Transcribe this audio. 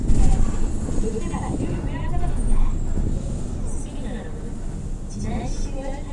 (no speech)